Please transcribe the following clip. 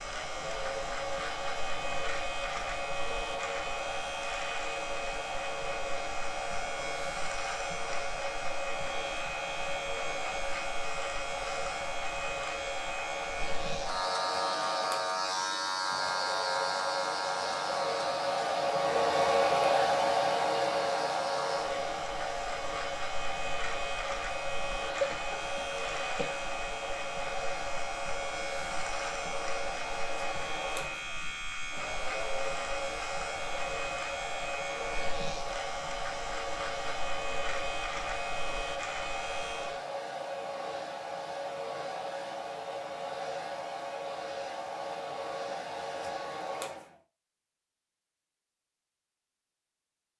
(no speech)